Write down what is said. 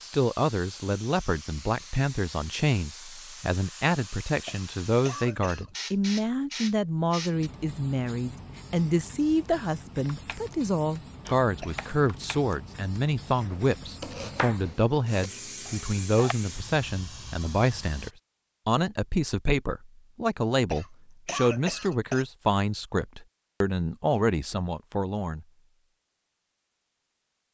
Still others led leopards and black panthers on chains, as an added protection to those they guarded. Imagine that Marguerite is married and deceived the husband, that is all. Guards with curved swords and many thonged whips formed a double hedge between those in the procession and the bystanders. On it a piece of paper, like a label, showed Mr. Wicker's fine script, and already somewhat forlorn.